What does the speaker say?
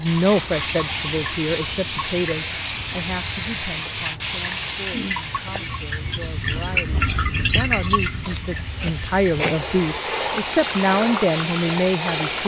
No fresh vegetables here except potatoes. I have to depend upon canned storage and commissary for a variety, and our meat consists entirely of beef, except now and then when we may have a